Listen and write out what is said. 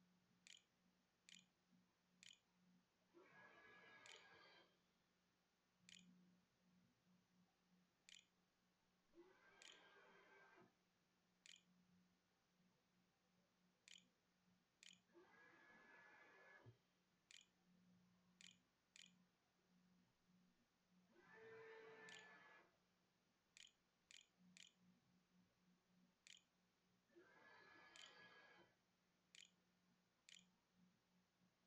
(no speech)